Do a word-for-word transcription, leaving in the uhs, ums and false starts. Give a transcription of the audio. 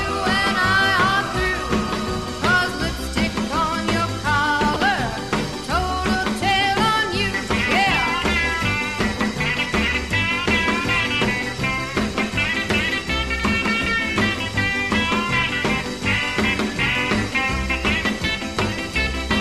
(no speech)